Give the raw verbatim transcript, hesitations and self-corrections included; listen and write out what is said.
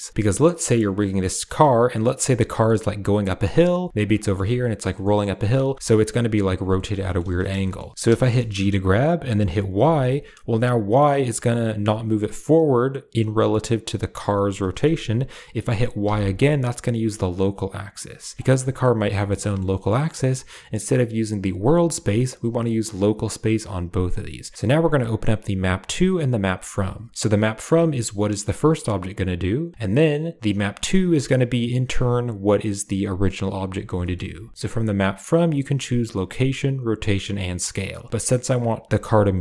space. Because let's say you're rigging this car, and let's say the car is like going up a hill, maybe it's over here and it's like rolling up a hill, so it's going to be like rotated at a weird angle. So if I hit G to grab and then hit Y, well now Y is going to not move it forward in relative to the car's rotation. If I hit Y again, that's going to use the local axis. Because the car might have its own local axis, instead of using the world space, we want to use local space on both of these. So now we're going to open up the map to and the map from. So the map from is what is the first object going to do, and then the map to is going to be in turn what is the original object going to do. So from the map from, you can choose location, rotation, and scale. But since I want the car to